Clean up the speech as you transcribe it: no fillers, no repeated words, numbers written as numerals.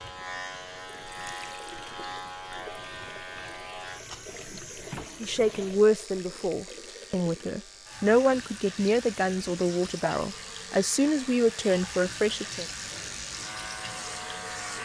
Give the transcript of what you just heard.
He's shaken worse than before. With her. No one could get near the guns or the water barrel. As soon as we returned for a fresh attack,